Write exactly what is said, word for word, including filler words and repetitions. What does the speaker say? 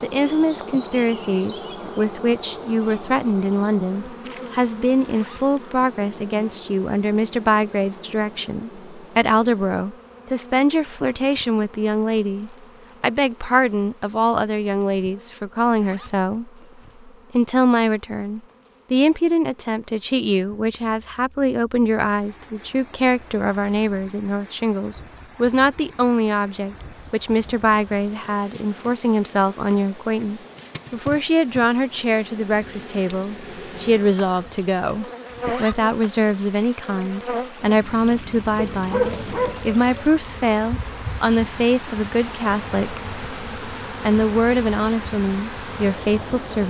The infamous conspiracy with which you were threatened in London has been in full progress against you under Mister Bygrave's direction at Alderborough. To spend your flirtation with the young lady, I beg pardon of all other young ladies for calling her so, until my return. The impudent attempt to cheat you, which has happily opened your eyes to the true character of our neighbours at North Shingles, was not the only object which Mister Bygrave had in forcing himself on your acquaintance. Before she had drawn her chair to the breakfast table, she had resolved to go, without reserves of any kind, and I promised to abide by it. If my proofs fail, on the faith of a good Catholic, and the word of an honest woman, your faithful servant,